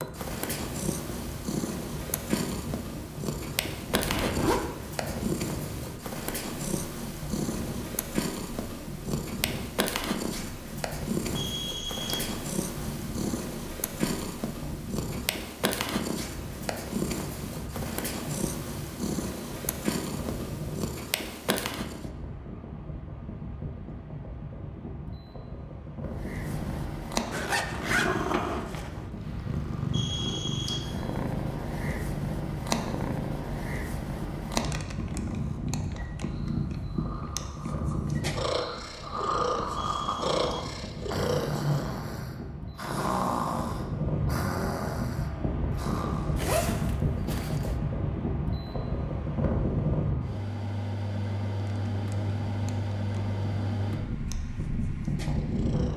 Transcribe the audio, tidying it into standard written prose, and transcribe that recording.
(no speech)